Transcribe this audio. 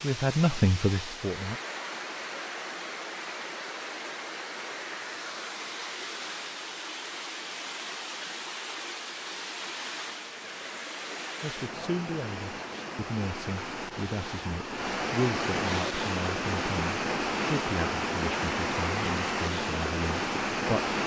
We have had nothing for this fortnight. This would soon be over. With nursing, with Ass's milk, will set you up for life in time, if the average nurse can continue in this game for another year. But